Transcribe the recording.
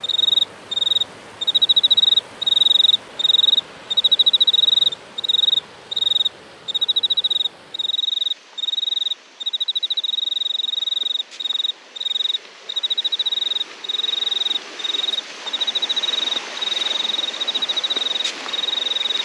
(no speech)